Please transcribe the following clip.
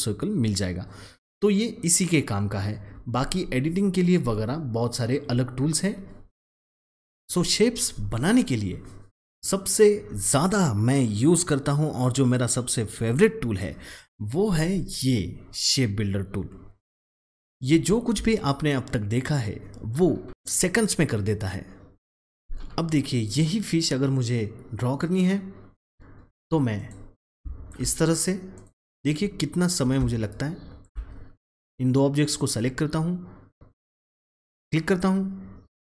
Circle मिल जाएगा। तो ये इसी के काम का है। बाकी एडिटिंग के लिए वगैरह बहुत सारे अलग टूल्स हैं। सो शेप्स बनाने के लिए सबसे ज़्यादा मैं यूज़ करता हूँ और जो मेरा सबसे फेवरेट टूल है वो है ये शेप बिल्डर टूल। ये जो कुछ भी आपने अब तक देखा है वो सेकंड्स में कर देता है। अब देखिए, यही फिश अगर मुझे ड्रॉ करनी है तो मैं इस तरह से, देखिए कितना समय मुझे लगता है। इन दो ऑब्जेक्ट्स को सेलेक्ट करता हूँ, क्लिक करता हूँ,